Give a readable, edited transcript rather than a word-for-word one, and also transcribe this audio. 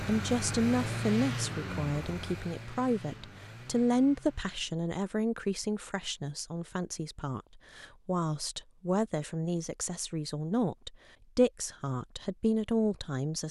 and just enough finesse required in keeping it private to lend the passion and ever-increasing freshness on Fancy's part, whilst, whether from these accessories or not, Dick's heart had been at all times a